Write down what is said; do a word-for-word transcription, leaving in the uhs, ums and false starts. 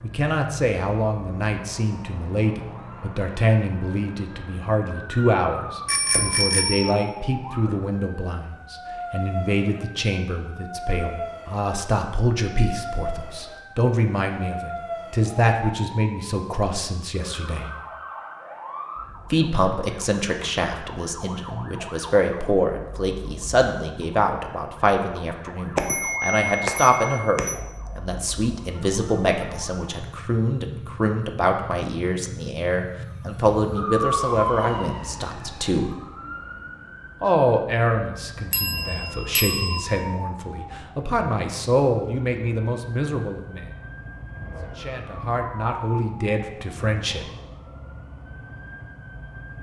We cannot say how long the night seemed to Milady, but D'Artagnan believed it to be hardly two hours before the daylight peeped through the window blinds and invaded the chamber with its pale. Ah, stop, hold your peace, Porthos. Don't remind me of it. 'Tis that which has made me so cross since yesterday. Feed pump eccentric shaft of this engine, which was very poor and flaky, suddenly gave out about five in the afternoon, and I had to stop in a hurry, and that sweet invisible mechanism which had crooned and crooned about my ears in the air and followed me whithersoever I went stopped too. Oh, Aramis, continued Athos, shaking his head mournfully, upon my soul, you make me the most miserable of men. Enchant a heart not wholly dead to friendship.